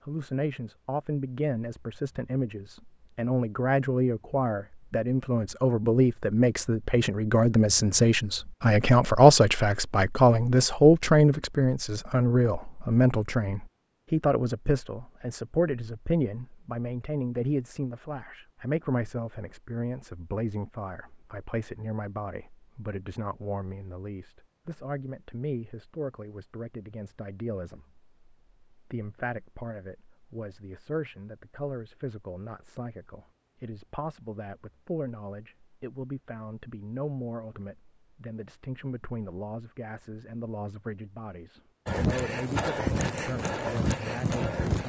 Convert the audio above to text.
Hallucinations often begin as persistent images and only gradually acquire that influence over belief that makes the patient regard them as sensations. I account for all such facts by calling this whole train of experiences unreal, a mental train. He thought it was a pistol and supported his opinion by maintaining that he had seen the flash. I make for myself an experience of blazing fire. I place it near my body, but it does not warm me in the least. This argument to me historically was directed against idealism. The emphatic part of it was the assertion that the color is physical, not psychical. It is possible that, with fuller knowledge, it will be found to be no more ultimate than the distinction between the laws of gases and the laws of rigid bodies. Although it may be difficult to determine what exactly